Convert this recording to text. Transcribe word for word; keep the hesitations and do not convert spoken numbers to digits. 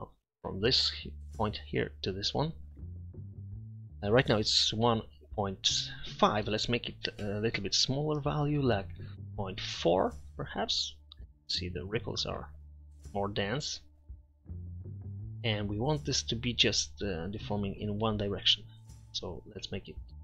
from this point here to this one. Uh, right now it's one point five. Let's make it a little bit smaller value, like zero point four perhaps. See, the ripples are more dense, and we want this to be just uh, deforming in one direction, so let's make it